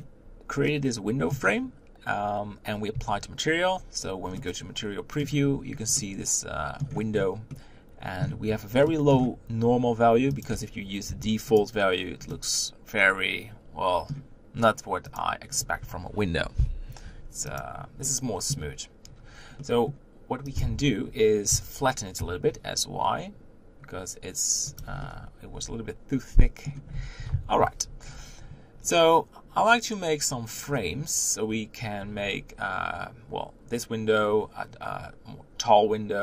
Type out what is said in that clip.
created this window frame and we applied to material. So when we go to material preview, you can see this window, and we have a very low normal value, because if you use the default value, it looks very, well, not what I expect from a window. This is more smooth. So what we can do is flatten it a little bit, as Y, because it was a little bit too thick. All right. So I like to make some frames, so we can make well, this window, a tall window.